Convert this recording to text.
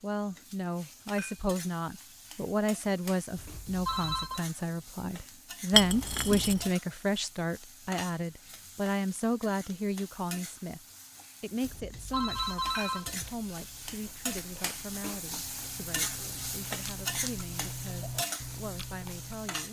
Well, no, I suppose not. But what I said was of no consequence, I replied. Then, wishing to make a fresh start, I added, but I am so glad to hear you call me Smith. It makes it so much more pleasant and homelike to be treated without formality. Right, you should have a pretty name because, well, if I may tell you,